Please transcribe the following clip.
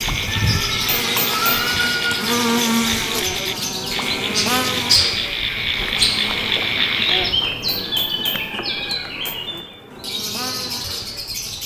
(no speech)